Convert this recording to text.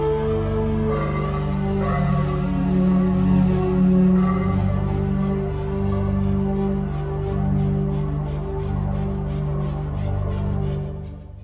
(no speech)